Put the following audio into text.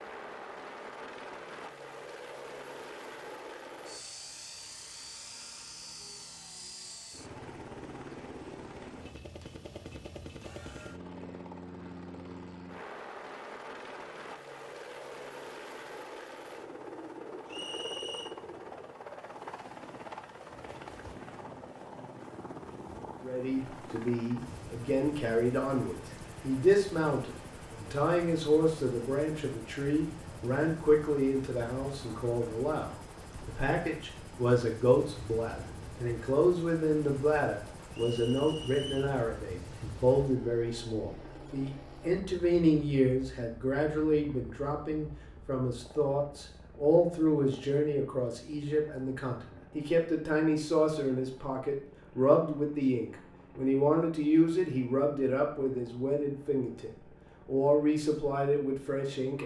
Ready to be again carried onward. He dismounted, and tying his horse to the branch of a tree, ran quickly into the house and called aloud. The package was a goat's bladder, and enclosed within the bladder was a note written in Arabic and folded very small. The intervening years had gradually been dropping from his thoughts all through his journey across Egypt and the continent. He kept a tiny saucer in his pocket, rubbed with the ink. When he wanted to use it, he rubbed it up with his wetted fingertip, or resupplied it with fresh ink